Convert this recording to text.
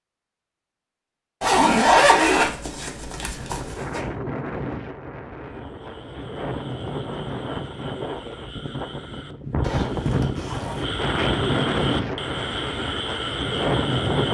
(no speech)